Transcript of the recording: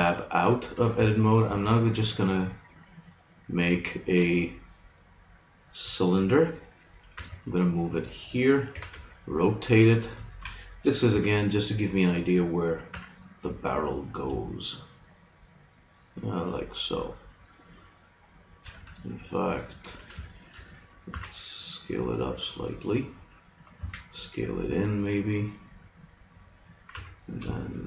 tab out of edit mode, I'm now just gonna make a cylinder. I'm gonna move it here, rotate it. This is again just to give me an idea where the barrel goes, like so. In fact, let's scale it up slightly, scale it in maybe, and then